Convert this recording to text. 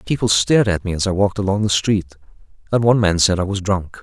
People stared at me as I walked along the street, and one man said I was drunk.